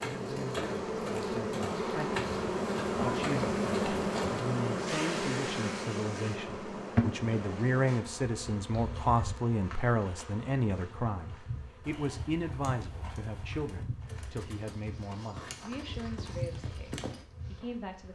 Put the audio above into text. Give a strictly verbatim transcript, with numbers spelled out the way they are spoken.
Which made the rearing of citizens more costly and perilous than any other crime. It was inadvisable to have children till he had made more money. Reassuring survey was the case. He came back to the